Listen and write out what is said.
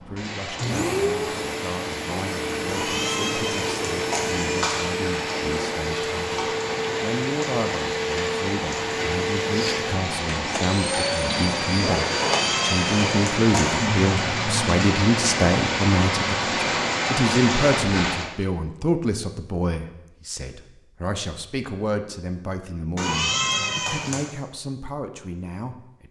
Pretty much found that they couldn't come back. Children concluded that Bill persuaded him to stay the night at the cottage. "It is impertinent of Bill and thoughtless of the boy," he said, "and I shall speak a word to them both in the morning. I could make up some poetry now,"